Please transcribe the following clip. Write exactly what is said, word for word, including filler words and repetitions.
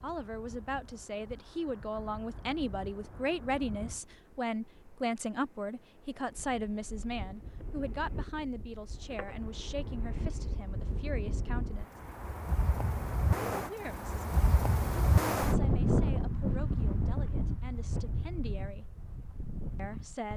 Oliver was about to say that he would go along with anybody with great readiness when, glancing upward, he caught sight of Missus Mann, who had got behind the beetle's chair and was shaking her fist at him with a furious countenance. Where, Missus Mann? As I may say, a parochial delegate and a stipendiary, said